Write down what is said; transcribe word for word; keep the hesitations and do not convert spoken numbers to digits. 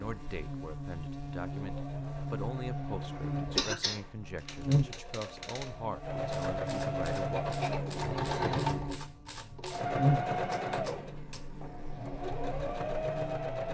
nor date were appended to the document, but only a postscript expressing a conjecture that Chichakov's own heart would tell him who the writer was.